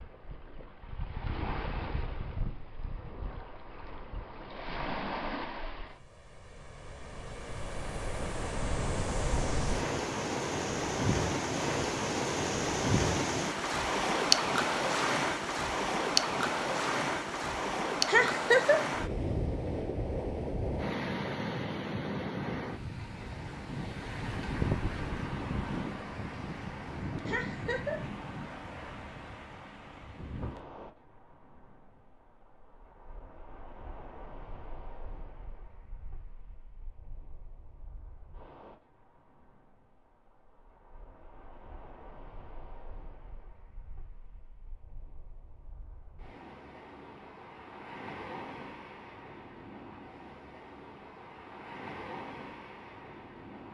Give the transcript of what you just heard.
(no speech)